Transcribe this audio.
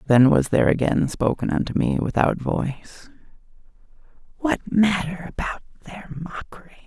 Then was there again spoken unto me without voice, What matter about their mockery?